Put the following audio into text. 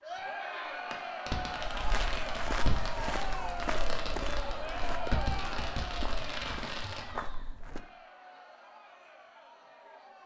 (no speech)